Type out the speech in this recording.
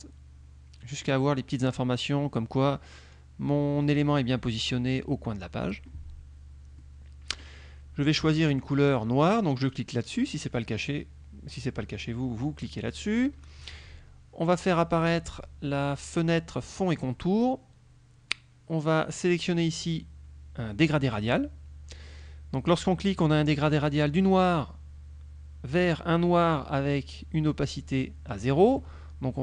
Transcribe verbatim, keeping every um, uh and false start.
jusqu'à avoir les petites informations comme quoi mon élément est bien positionné au coin de la page. Je vais choisir une couleur noire, donc je clique là-dessus. Si ce n'est pas le cas chez, si c'est pas le cas chez vous, vous cliquez là-dessus. On va faire apparaître la fenêtre fond et contour. On va sélectionner ici un dégradé radial. Donc lorsqu'on clique, on a un dégradé radial du noir vers un noir avec une opacité à zéro. Donc on